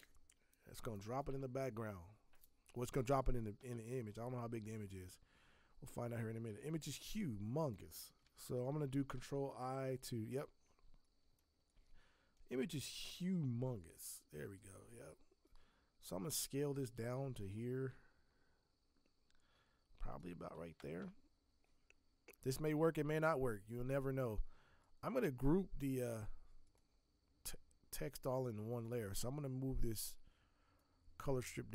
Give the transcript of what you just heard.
It's going to drop it in the background. Well, it's going to drop it in the image. I don't know how big the image is. We'll find out here in a minute. Image is humongous. So I'm going to do Control-I to, yep. Image is humongous. There we go, yep. So I'm going to scale this down to here. Probably about right there. This may work, it may not work. You'll never know. I'm going to group the text all in one layer. So I'm going to move this color strip